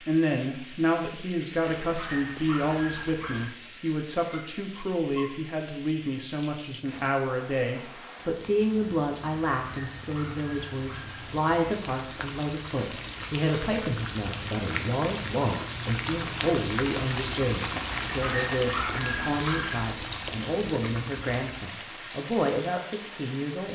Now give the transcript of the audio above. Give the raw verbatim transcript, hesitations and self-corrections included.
And then, now that he has got accustomed to be always with me, he would suffer too cruelly if he had to leave me so much as an hour a day." But seeing the blood, I laughed and strode villageward, blithe of heart and light of foot. He had a pipe in his mouth about a yard long, and seemed wholly undisturbed. There they lived in the tawny cot, an old woman and her grandson, a boy about sixteen years old.